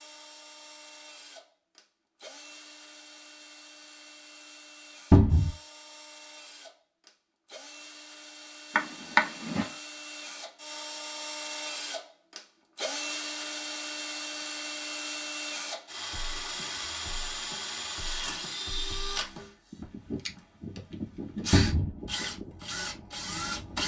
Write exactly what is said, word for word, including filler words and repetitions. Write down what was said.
(no speech)